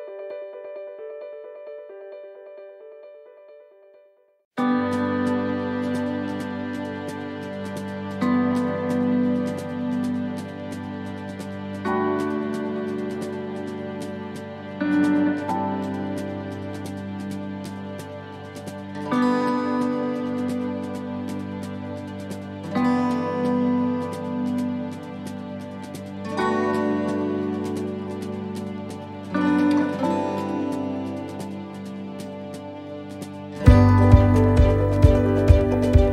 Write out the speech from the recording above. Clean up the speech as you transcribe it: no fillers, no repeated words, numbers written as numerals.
(no speech)